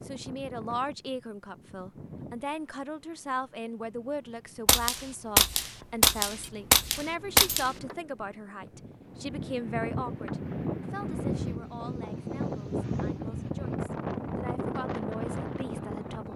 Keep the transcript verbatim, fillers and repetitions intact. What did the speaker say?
So she made a large acorn cupful, and then cuddled herself in where the wood looked so black and soft, and fell asleep. Whenever she stopped to think about her height, she became very awkward. It felt as if she were all legs and elbows, ankles and joints, that I forgot the noise of the beast that had toppled